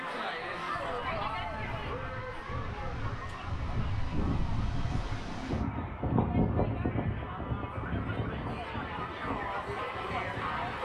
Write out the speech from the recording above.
(no speech)